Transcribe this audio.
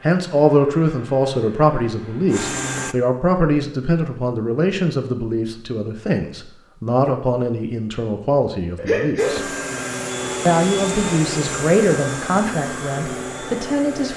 Hence, although truth and falsehood are properties of beliefs, they are properties dependent upon the relations of the beliefs to other things, not upon any internal quality of the beliefs. Value of the use is greater than the contract rent. The tenant is